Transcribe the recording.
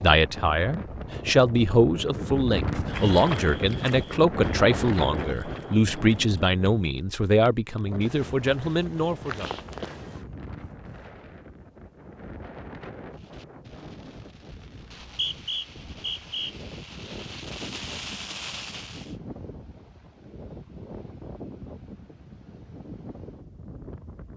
Thy attire shall be hose of full length, a long jerkin, and a cloak a trifle longer. Loose breeches by no means, for they are becoming neither for gentlemen nor for gentlemen.